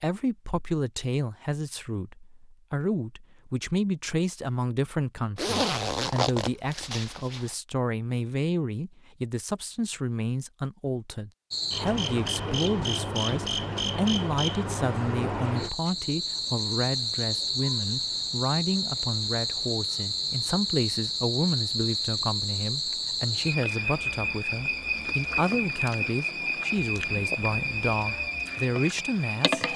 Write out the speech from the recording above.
Every popular tale has its root, a root which may be traced among different countries, and though the accidents of this story may vary, yet the substance remains unaltered. Helgi explored this forest and lighted suddenly on a party of red-dressed women riding upon red horses. In some places, a woman is believed to accompany him, and she has a buttercup with her. In other localities, she is replaced by a dog. They reached a nest